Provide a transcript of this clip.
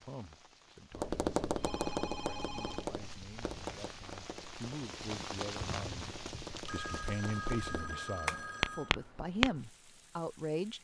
Come. Said darkness. He moved towards the other mountain, his companion facing to the side. By him. Outraged,